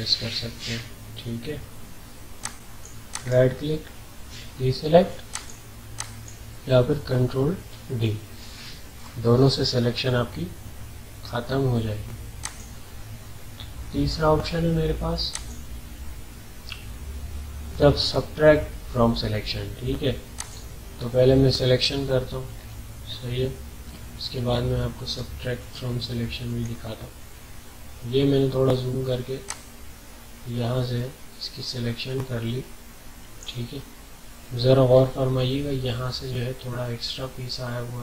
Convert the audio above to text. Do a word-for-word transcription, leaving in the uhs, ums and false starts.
Press कर सकते हैं। ठीक है, राइट क्लिक, डीसेलेक्ट या फिर कंट्रोल डी, दोनों से सिलेक्शन आपकी खत्म हो जाएगी। तीसरा ऑप्शन है मेरे पास जब सब्ट्रैक्ट फ्रॉम सिलेक्शन। ठीक है, तो पहले मैं सिलेक्शन करता हूँ, सही है, उसके बाद मैं आपको सब्ट्रैक्ट फ्रॉम सिलेक्शन भी दिखाता हूँ। ये मैंने थोड़ा जूम करके यहाँ से इसकी सिलेक्शन कर ली। ठीक है, ज़रा गौर फरमाइएगा, यहाँ से जो है थोड़ा एक्स्ट्रा पीस आया हुआ